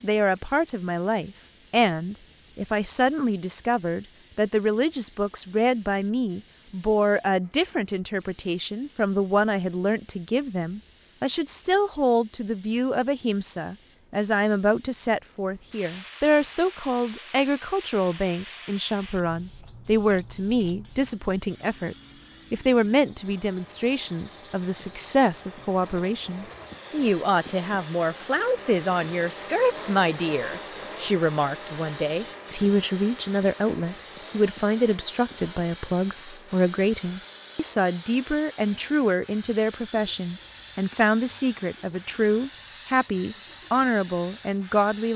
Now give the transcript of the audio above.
They are a part of my life, and if I suddenly discovered that the religious books read by me bore a different interpretation from the one I had learnt to give them, I should still hold to the view of Ahimsa, as I am about to set forth here. There are so-called agricultural banks in Champaran. They were, to me, disappointing efforts, if they were meant to be demonstrations of the success of cooperation. "You ought to have more flounces on your skirts, my dear," she remarked one day. If he were to reach another outlet, he would find it obstructed by a plug or a grating. He saw deeper and truer into their profession, and found the secret of a true, happy, honorable, and godly